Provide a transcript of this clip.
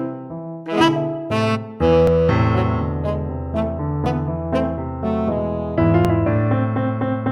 (no speech)